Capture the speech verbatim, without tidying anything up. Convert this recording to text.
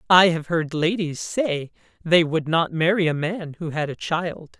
I have heard ladies say they would not marry a man who had a child.